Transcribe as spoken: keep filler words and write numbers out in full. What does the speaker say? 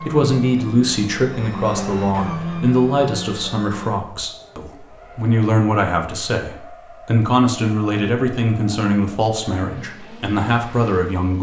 It was indeed Lucy tripping across the lawn in the lightest of summer frocks. When you learn what I have to say. Then Coniston related everything concerning the false marriage and the half-brother of young